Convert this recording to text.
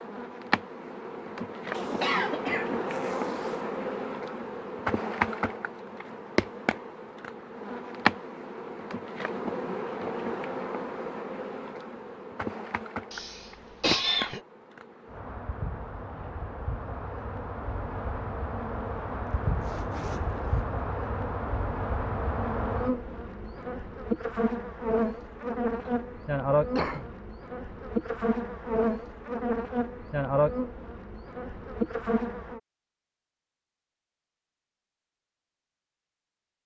Yani ara